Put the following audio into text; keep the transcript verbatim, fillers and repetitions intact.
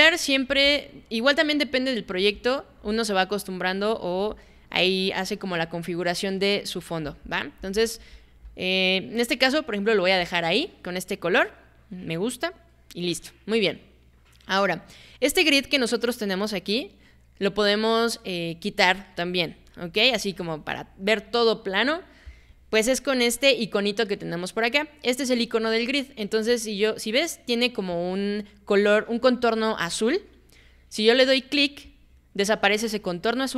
Siempre, igual también depende del proyecto, uno se va acostumbrando o ahí hace como la configuración de su fondo, ¿va? Entonces, eh, en este caso, por ejemplo, lo voy a dejar ahí con este color, me gusta y listo, muy bien. Ahora, este grid que nosotros tenemos aquí, lo podemos eh, quitar también, ¿ok? Así como para ver todo plano, pues es con este iconito que tenemos por acá. Este es el icono del grid. Entonces, si yo, si ves, tiene como un color, un contorno azul. Si yo le doy clic, desaparece ese contorno azul